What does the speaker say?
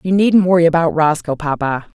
You needn't worry about Roscoe, Papa.